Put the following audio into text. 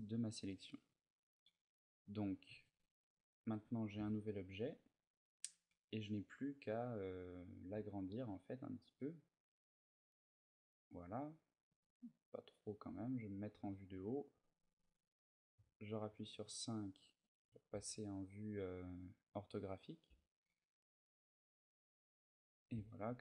de ma sélection. Donc maintenant j'ai un nouvel objet et je n'ai plus qu'à l'agrandir en fait un petit peu. Voilà, pas trop quand même, je vais me mettre en vue de haut. Je rappuie sur 5 pour passer en vue orthographique. Et voilà,